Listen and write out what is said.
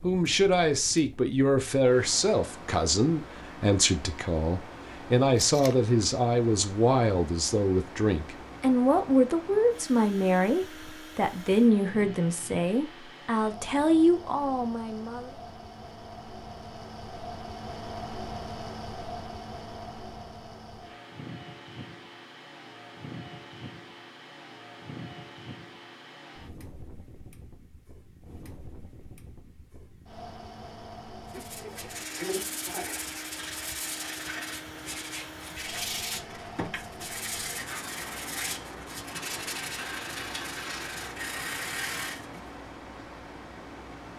"Whom should I seek but your fair self, cousin?" answered Tikal, and I saw that his eye was wild as though with drink. "And what were the words, my Mary, that then you heard them say? I'll tell you all, my mother."